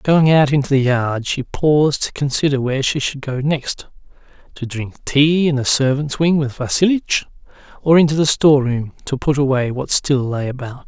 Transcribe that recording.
Going out into the yard, she paused to consider where she should go next. To drink tea in the servants' wing with Vasilich, or into the storeroom to put away what still lay about.